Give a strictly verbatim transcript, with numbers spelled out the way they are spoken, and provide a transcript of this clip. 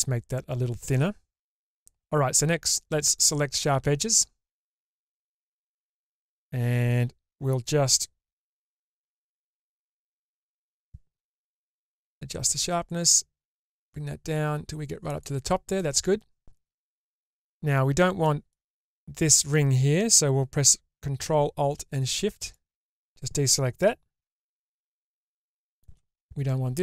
Let's make that a little thinner. All right, so next let's select sharp edges. And we'll just adjust the sharpness, bring that down till we get right up to the top there. That's good. Now we don't want this ring here, so we'll press Control Alt and Shift. Just deselect that. We don't want this.